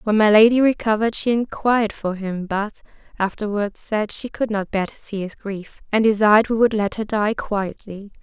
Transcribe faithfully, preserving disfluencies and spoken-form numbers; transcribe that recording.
When my lady recovered, she inquired for him, but afterwards said she could not bear to see his grief, and desired we would let her die quietly.